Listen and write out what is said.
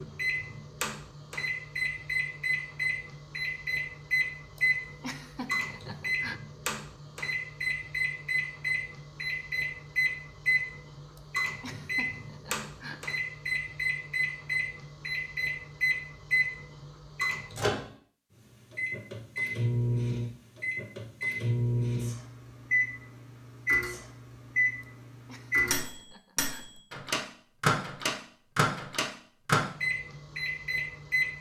(no speech)